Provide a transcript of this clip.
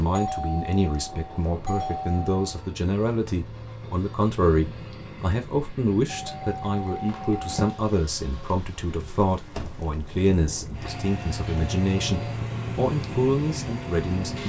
mind to be in any respect more perfect than those of the generality. On the contrary, I have often wished that I were equal to some others in promptitude of thought, or in clearness and distinctness of imagination, or in fullness and readiness of